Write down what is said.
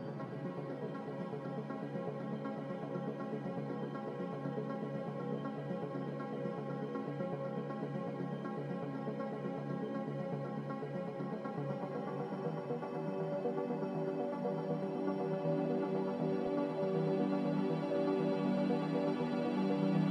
(no speech)